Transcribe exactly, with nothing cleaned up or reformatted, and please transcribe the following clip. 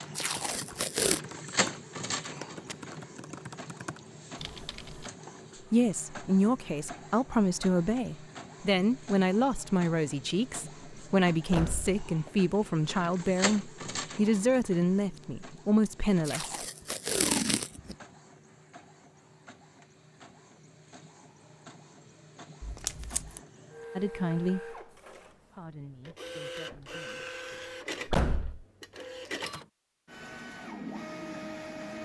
Yes, in your case, I'll promise to obey. Then, when I lost my rosy cheeks, when I became sick and feeble from childbearing, he deserted and left me, almost penniless. Added kindly, pardon me.